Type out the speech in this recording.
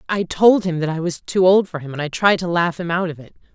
I told him that I was too old for him, and I tried to laugh him out of it.